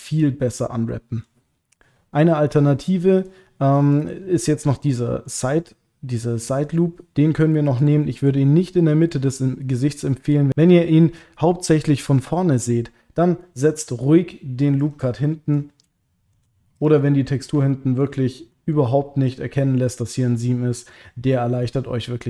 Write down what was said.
viel besser unwrappen. Eine Alternative ist jetzt noch dieser Side Loop, den können wir noch nehmen. Ich würde ihn nicht in der Mitte des Gesichts empfehlen. Wenn ihr ihn hauptsächlich von vorne seht, dann setzt ruhig den Loop Cut hinten. Oder wenn die Textur hinten wirklich überhaupt nicht erkennen lässt, dass hier ein Seam ist, der erleichtert euch wirklich